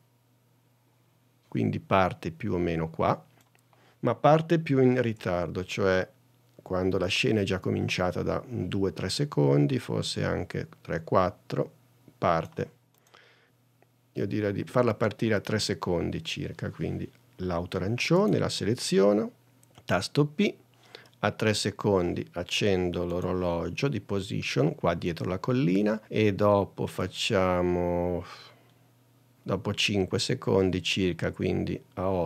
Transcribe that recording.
quindi parte più o meno qua, ma parte più in ritardo, cioè quando la scena è già cominciata da 2-3 secondi, forse anche 3-4, parte. Io direi di farla partire a 3 secondi circa, quindi l'auto arancione, la seleziono, tasto P, a 3 secondi accendo l'orologio di position qua dietro la collina e dopo facciamo, dopo 5 secondi circa, quindi a